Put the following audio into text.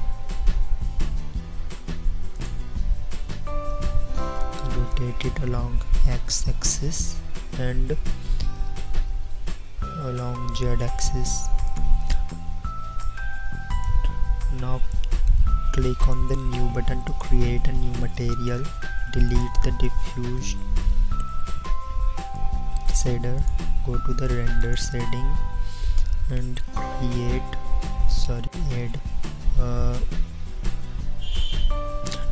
rotate it along x-axis and along z-axis. Now click on the new button to create a new material. Delete the diffused shader. Go to the render shading and add